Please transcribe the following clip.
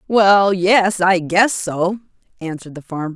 "Well, yes, I guess so," answered the farmer.